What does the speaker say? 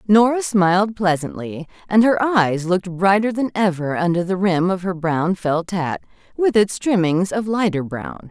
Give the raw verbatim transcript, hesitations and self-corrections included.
Nora smiled pleasantly, and her eyes looked brighter than ever under the rim of her brown felt hat, with its trimmings of lighter brown.